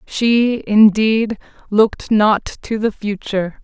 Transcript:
She, indeed, looked not to the future,